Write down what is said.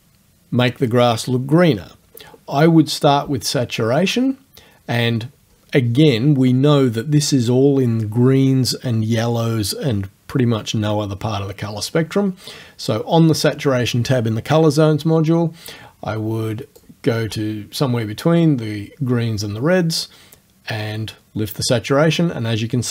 make the grass look greener. I would start with saturation, and again, we know that this is all in greens and yellows and pretty much no other part of the color spectrum. So on the saturation tab in the color zones module, I would go to somewhere between the greens and the reds and lift the saturation, and as you can